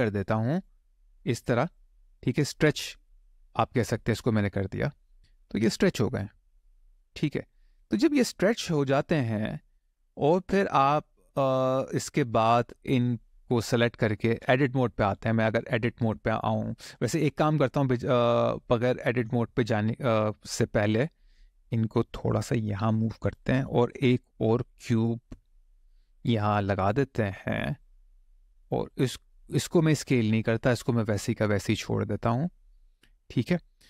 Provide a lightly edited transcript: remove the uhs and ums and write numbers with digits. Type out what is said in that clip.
कर देता हूँ इस तरह, ठीक है, स्ट्रेच आप कह सकते हैं इसको, मैंने कर दिया तो ये स्ट्रेच हो गए, ठीक है। तो जब ये स्ट्रेच हो जाते हैं और फिर आप इसके बाद इनको सेलेक्ट करके एडिट मोड पे आते हैं। मैं अगर एडिट मोड पे आऊँ, वैसे एक काम करता हूँ बगैर एडिट मोड पे जाने से पहले इनको थोड़ा सा यहाँ मूव करते हैं और एक और क्यूब यहाँ लगा देते हैं, और इसको मैं स्केल नहीं करता, इसको मैं वैसे का वैसे ही छोड़ देता हूँ, ठीक है।